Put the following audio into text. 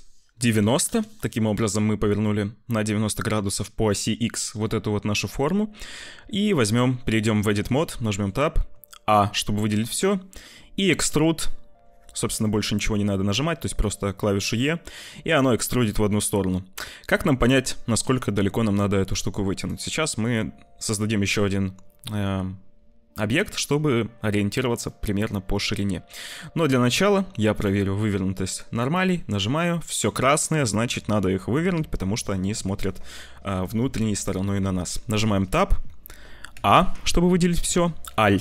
90. Таким образом мы повернули на 90 градусов по оси X вот эту вот нашу форму. И перейдем в Edit Mode, нажмем Tab, А, чтобы выделить все, и Extrude. Собственно, больше ничего не надо нажимать, то есть просто клавишу E, и оно экструдит в одну сторону. Как нам понять, насколько далеко нам надо эту штуку вытянуть? Сейчас мы создадим еще один объект, чтобы ориентироваться примерно по ширине. Но для начала я проверю вывернутость нормалей, нажимаю, все красное, значит надо их вывернуть, потому что они смотрят внутренней стороной на нас. Нажимаем Tab, А, чтобы выделить все, Alt,